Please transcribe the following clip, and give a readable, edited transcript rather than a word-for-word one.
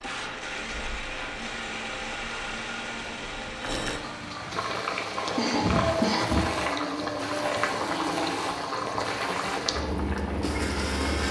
(no speech)